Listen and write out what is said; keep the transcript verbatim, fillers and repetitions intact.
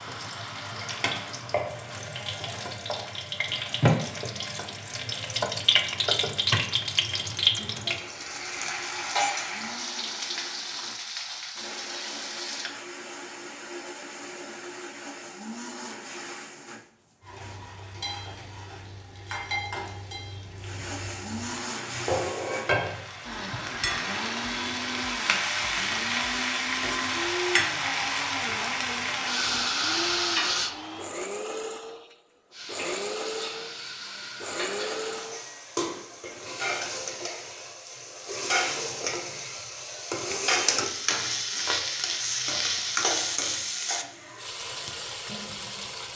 (no speech)